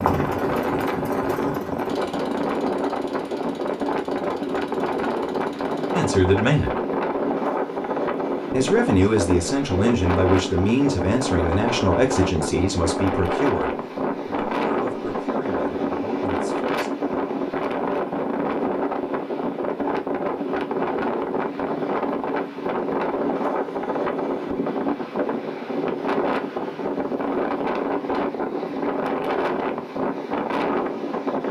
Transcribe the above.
Answer the demand. As revenue is the essential engine by which the means of answering the national exigencies must be procured.